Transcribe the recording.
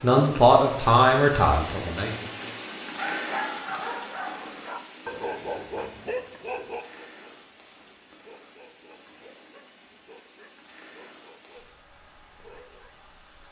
None thought of time or tide till the night.